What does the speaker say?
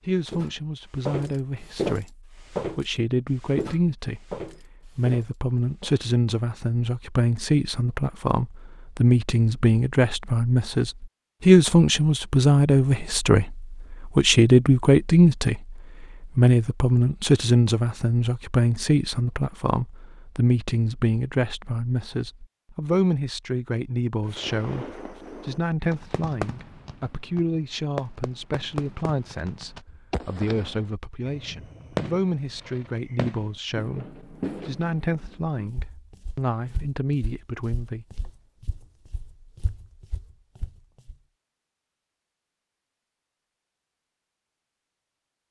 Hugh's function was to preside over history, which he did with great dignity. Many of the prominent citizens of Athens occupying seats on the platform, the meetings being addressed by Messrs. Hugh's function was to preside over history, which he did with great dignity. Many of the prominent citizens of Athens occupying seats on the platform, the meetings being addressed by Messrs. Of Roman history great Nebor's shown. 'Tis 9/10 flying, a peculiarly sharp and specially applied sense of the earth's overpopulation. Of Roman history great Nebor's shown. 'Tis 9/10 flying, life intermediate between thee.